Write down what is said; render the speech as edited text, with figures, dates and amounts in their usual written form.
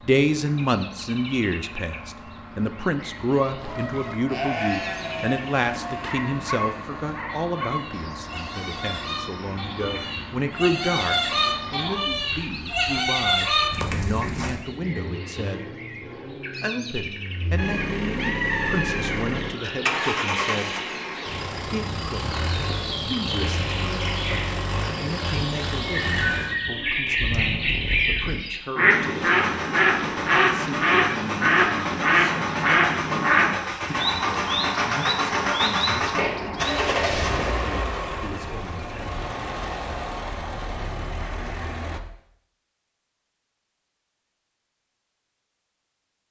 Days and months and years passed, and the prince grew up into a beautiful youth, and at last the king himself forgot all about the incident that had happened so long ago. When it grew dark, a little bee flew by, and knocking at the window it said, "Open and let me in." The princess went up to the head cook and said, "Dear cook, please listen to me, and let me make a wish for Prince Milan." The prince hurried to the table, and simply opened the oven and saw a lovely chicken breast next to the prince's table. He was going to have